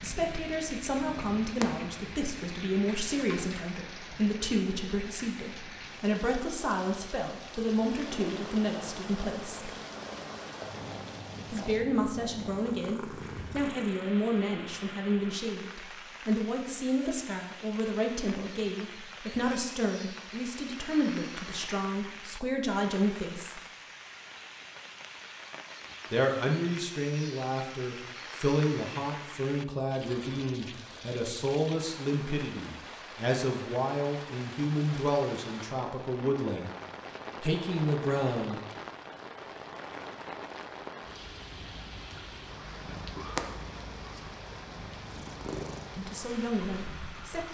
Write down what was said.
Spectators had somehow come to the knowledge that this was to be a more serious encounter than the two which had preceded it, and a breathless silence fell for the moment or two that the knights stood in place. His beard and moustache had grown again, now heavier and more mannish from having been shaved, and the white seam of a scar over the right temple gave, if not a stern, at least a determined look to the strong, square-jawed young face. Their unrestrained laughter, filling the hot fern-clad ravine, had a soulless limpidity, as of wild, inhuman dwellers in tropical woodland, taking the ground. And to so young a knight, except